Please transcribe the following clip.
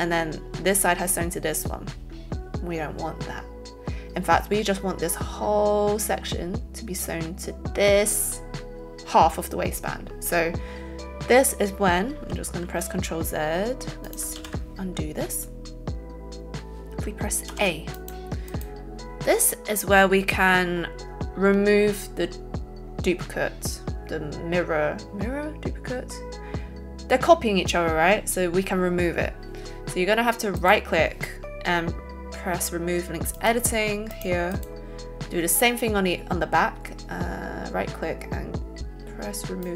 and then this side has sewn to this one. We don't want that. In fact, we just want this whole section to be sewn to this half of the waistband. So this is when, I'm just going to press Ctrl Z, let's undo this. If we press A, this is where we can remove the duplicate, the mirror duplicate. They're copying each other, right? So we can remove it. So you're gonna have to right click and press remove links editing here. Do the same thing on the back, right click and press remove